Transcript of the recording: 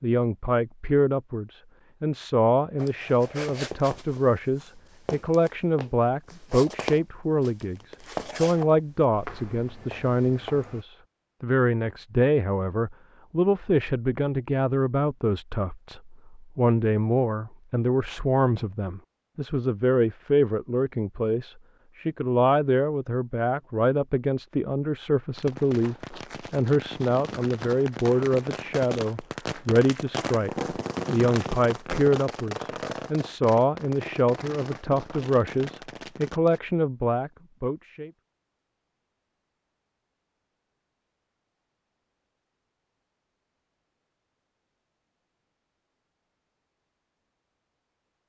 The young pike peered upwards, and saw, in the shelter of a tuft of rushes, a collection of black, boat shaped whirligigs, showing like dots against the shining surface. The very next day, however, little fish had begun to gather about those tufts. One day more, and there were swarms of them. This was a very favourite lurking place. She could lie there with her back right up against the under surface of the leaf, and her snout on the very border of its shadow, ready to strike. The young pike peered upwards, and saw, in the shelter of a tuft of rushes, a collection of black, boat-shaped